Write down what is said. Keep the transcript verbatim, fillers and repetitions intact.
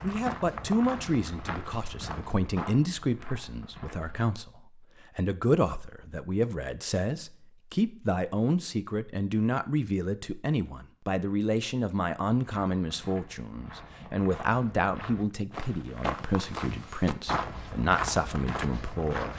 We have but too much reason to be cautious of acquainting indiscreet persons with our counsel, and a good author that we have read says, "Keep thy own secret, and do not reveal it to any one." By the relation of my uncommon misfortunes, and without doubt he will take pity on a persecuted prince, and not suffer me to implore